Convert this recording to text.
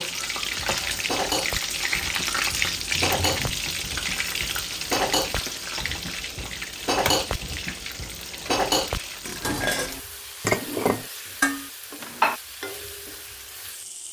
(no speech)